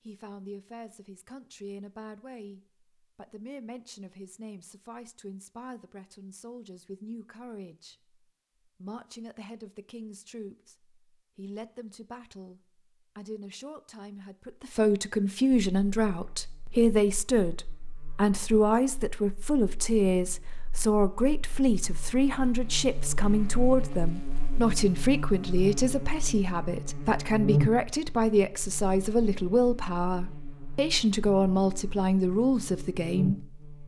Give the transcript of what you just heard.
He found the affairs of his country in a bad way, but the mere mention of his name sufficed to inspire the Breton soldiers with new courage. Marching at the head of the king's troops, he led them to battle, and in a short time had put the foe to confusion and rout. Here they stood, and through eyes that were full of tears, saw a great fleet of 300 ships coming toward them. Not infrequently it is a petty habit that can be corrected by the exercise of a little willpower. Patient to go on multiplying the rules of the game,